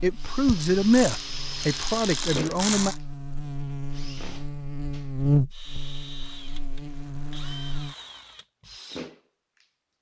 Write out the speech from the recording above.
It proves it a myth, a product of your own imagination.